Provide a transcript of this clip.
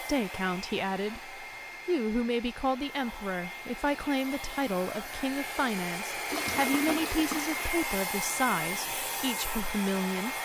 "Stay, Count," he added. "You who may be called the Emperor, if I claim the title of King of Finance, have you many pieces of paper of this size, each worth $1 million?